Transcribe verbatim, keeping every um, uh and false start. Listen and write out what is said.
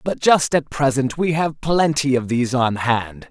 but just at present we have plenty of these on hand.